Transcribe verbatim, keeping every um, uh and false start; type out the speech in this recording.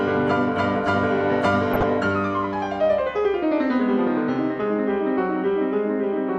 (no speech)